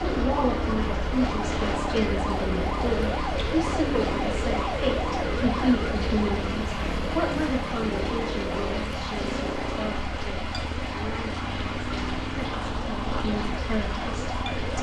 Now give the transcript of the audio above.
All of them have previous skins within their food. This symbol is a set of fate, complete with humans. What might have come to ancient world shows you the